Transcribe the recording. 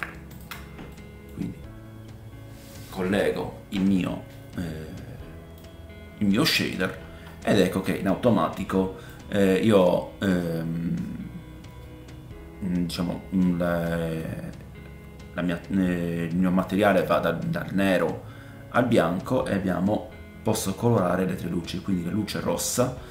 Quindi collego il mio shader ed ecco che in automatico io ho diciamo il mio materiale va dal nero al bianco e posso colorare le tre luci, quindi la luce rossa